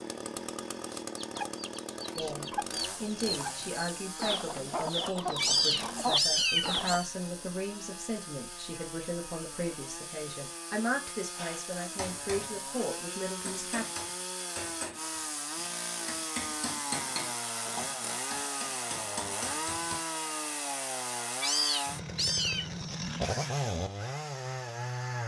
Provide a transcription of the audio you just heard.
Indeed, she argued favourably on the baldness of Bridget's letter in comparison with the reams of sentiment she had written upon the previous occasion. I marked this place when I came through to the court with Middleton's cap.